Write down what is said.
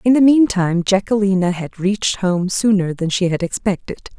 In the meantime, Jacqueline had reached home sooner than she had expected.